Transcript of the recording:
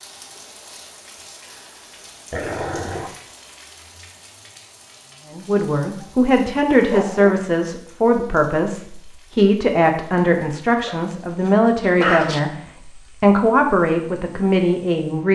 Woodworth, who had tendered his services for the purpose, he to act under instructions of the military governor and cooperate with the committee aiding